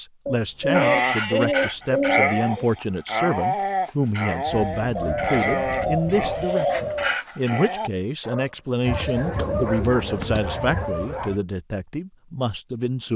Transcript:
lest chance should direct the steps of the unfortunate servant, whom he had so badly treated, in this direction, in which case an explanation the reverse of satisfactory to the detective must have ensued.